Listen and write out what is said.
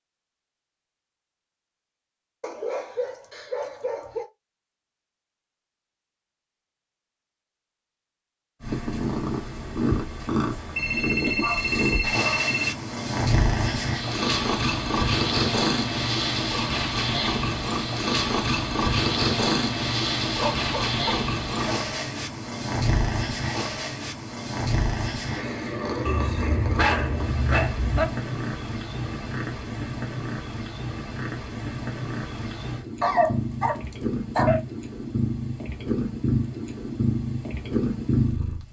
(no speech)